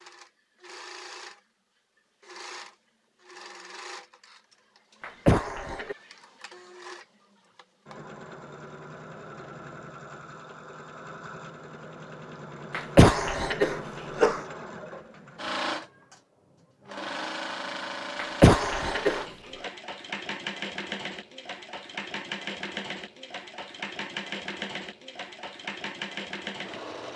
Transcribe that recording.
(no speech)